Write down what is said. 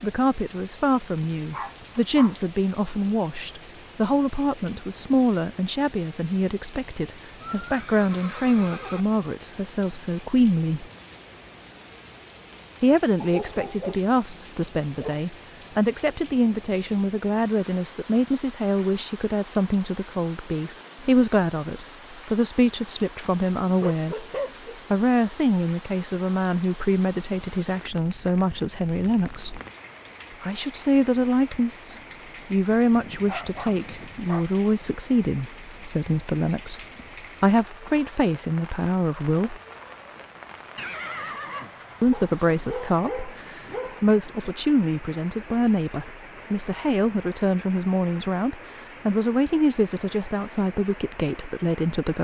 The carpet was far from new. The chintz had been often washed. The whole apartment was smaller and shabbier than he had expected, as background and framework for Margaret, herself so queenly. He evidently expected to be asked to spend the day, and accepted the invitation with a glad readiness that made Mrs. Hale wish he could add something to the cold beef. He was glad of it, for the speech had slipped from him unawares, a rare thing in the case of a man who premeditated his actions so much as Henry Lennox. "I should say that a likeness you very much wish to take, you would always succeed in," said Mr. Lennox. "I have great faith in the power of will." Of a brace of carp, most opportunely presented by a neighbour. Mr. Hale had returned from his morning's round, and was awaiting his visitor just outside the wicket gate that led into the garden.